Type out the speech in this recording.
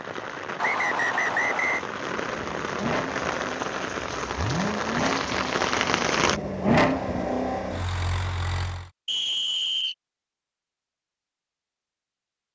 (no speech)